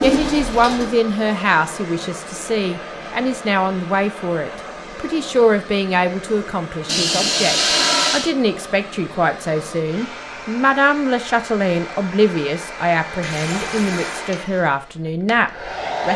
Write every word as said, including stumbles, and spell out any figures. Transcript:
Yet it is one within her house he wishes to see, and is now on the way for it, pretty sure of being able to accomplish his object. I didn't expect you quite so soon. Madame la Chatelaine oblivious, I apprehend, in the midst of her afternoon nap.